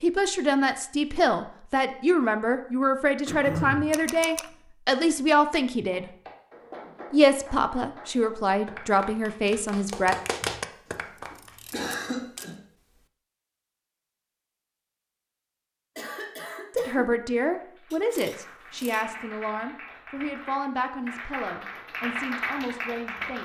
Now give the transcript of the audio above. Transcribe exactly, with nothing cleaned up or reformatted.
He pushed her down that steep hill that, you remember, you were afraid to try to climb the other day? At least we all think he did. Yes, Papa, she replied, dropping her face on his breast. Herbert, dear, what is it? She asked in alarm, for he had fallen back on his pillow and seemed almost ready to faint.